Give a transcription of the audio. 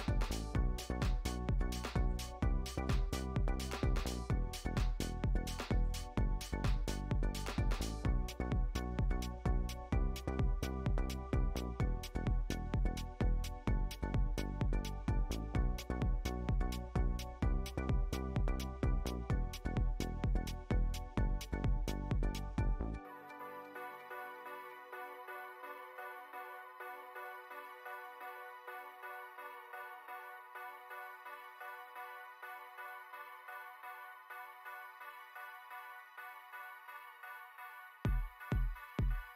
(no speech)